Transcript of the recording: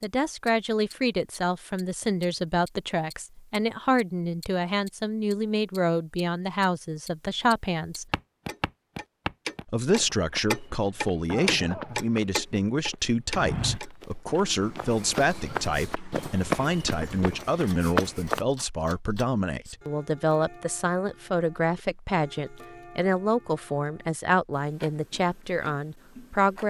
The dust gradually freed itself from the cinders about the tracks, and it hardened into a handsome, newly made road beyond the houses of the shop hands. Of this structure, called foliation, we may distinguish two types, a coarser feldspathic type and a fine type in which other minerals than feldspar predominate. Will develop the silent photographic pageant in a local form as outlined in the chapter on Progress